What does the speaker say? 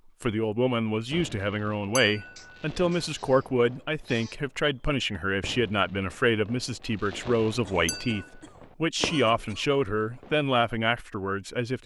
For the old woman was used to having her own way, until Mrs. Cork would, I think, have tried punishing her if she had not been afraid of Mrs. T-Birk's rows of white teeth, which she often showed her, then laughing afterwards as if